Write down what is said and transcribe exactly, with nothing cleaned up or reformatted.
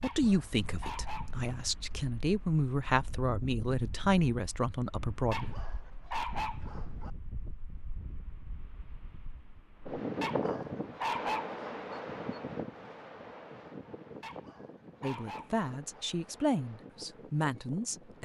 What do you think of it? I asked Kennedy when we were half through our meal at a tiny restaurant on Upper Broadway. Over at Thad's, she explained. Mantons,